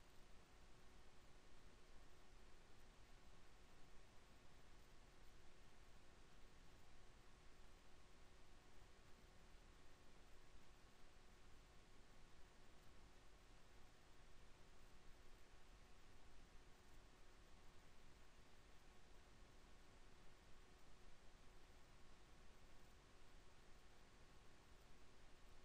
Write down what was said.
(no speech)